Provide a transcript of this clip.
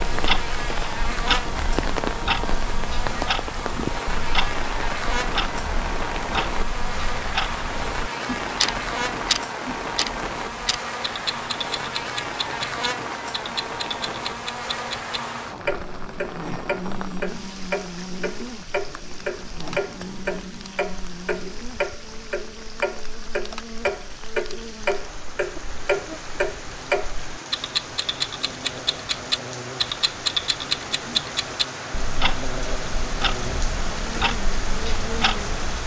(no speech)